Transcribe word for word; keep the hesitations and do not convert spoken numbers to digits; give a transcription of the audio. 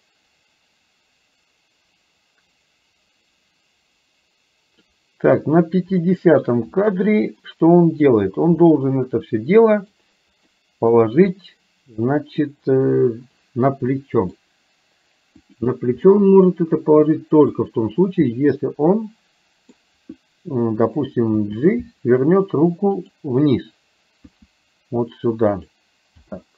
Так, на пятидесятом кадре что он делает? Он должен это все дело положить, значит, на плечо. На плечо он может это положить только в том случае, если он, допустим, G вернет руку вниз. Вот сюда. Так,